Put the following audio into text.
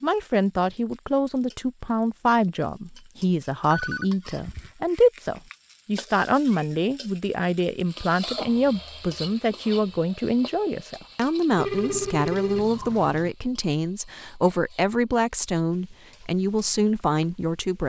My friend thought he would close on the 2 pound 5 job. He is a hearty eater, and did so. You start on Monday with the idea implanted in your bosom that you are going to enjoy yourself. Down the mountain, scatter a little of the water it contains over every black stone, and you will soon find your 2 breads.